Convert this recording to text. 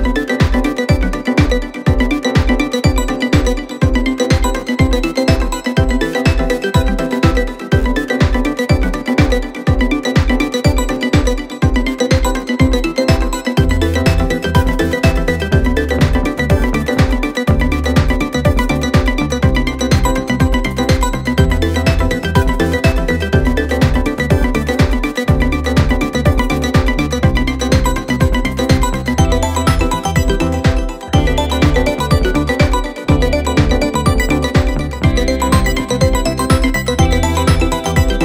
(no speech)